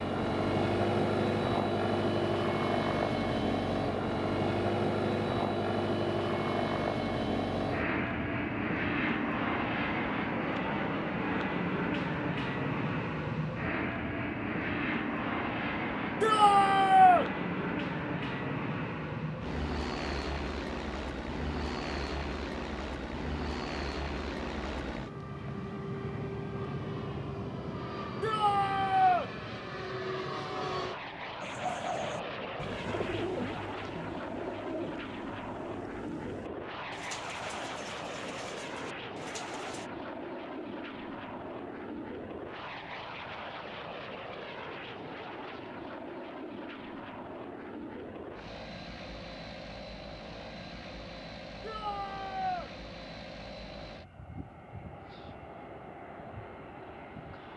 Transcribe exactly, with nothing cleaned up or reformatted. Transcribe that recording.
(no speech)